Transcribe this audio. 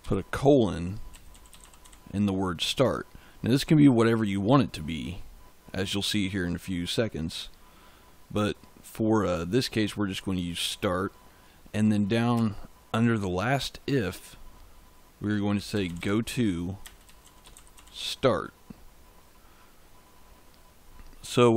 put a colon in the word start. Now this can be whatever you want it to be, as you'll see here in a few seconds. But for this case, we're just going to use start. And then down under the last if, we're going to say go to start. So